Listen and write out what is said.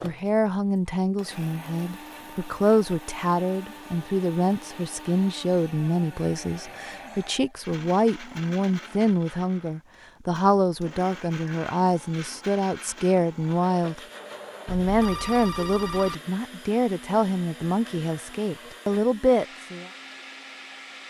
Her hair hung in tangles from her head. Her clothes were tattered, and through the rents her skin showed in many places. Her cheeks were white and worn thin with hunger. The hollows were dark under her eyes, and they stood out scared and wild. When the man returned, the little boy did not dare to tell him that the monkey had escaped. A little bit,